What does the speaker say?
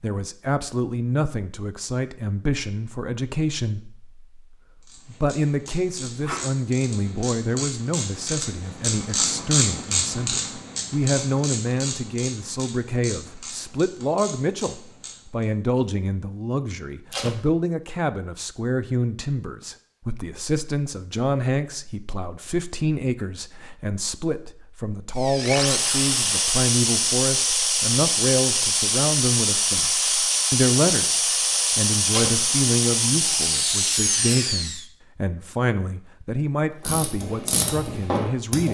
There was absolutely nothing to excite ambition for education. But in the case of this ungainly boy, there was no necessity of any external incentive. We have known a man to gain the sobriquet of Split-Log Mitchell by indulging in the luxury of building a cabin of square-hewn timbers. With the assistance of John Hanks, he plowed 15 acres and split from the tall walnut trees of the primeval forest enough rails to surround them with a fence. Their letters, and enjoy the feeling of usefulness which this gave him. And finally, that he might copy what struck him in his reading.